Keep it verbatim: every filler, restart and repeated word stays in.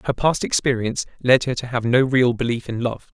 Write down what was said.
Her past experience led her to have no real belief in love.